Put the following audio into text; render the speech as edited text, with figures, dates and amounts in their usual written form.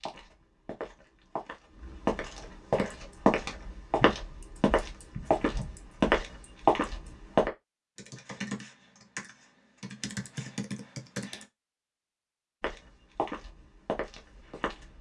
(no speech)